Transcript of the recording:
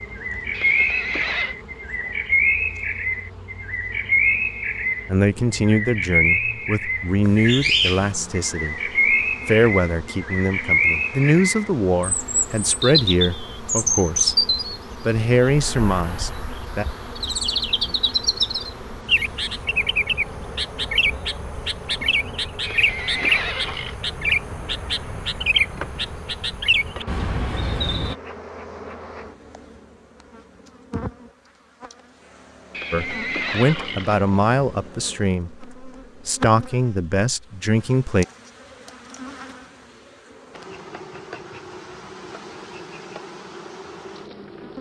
And they continued their journey with renewed elasticity, fair weather keeping them company. The news of the war had spread here, of course, but Harry surmised that went about a mile up the stream, stocking the best drinking place.